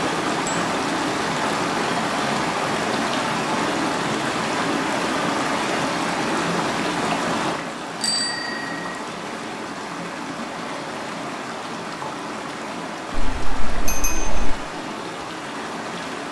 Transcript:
(no speech)